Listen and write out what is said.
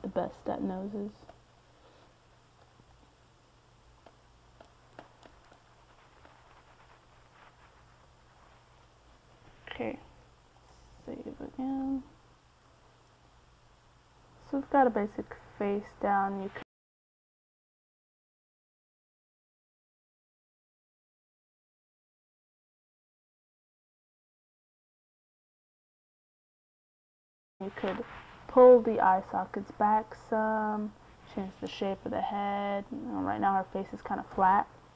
the best at noses. Okay, save again. So we've got a basic face down. You can pull the eye sockets back some, change the shape of the head. Right now her face is kind of flat,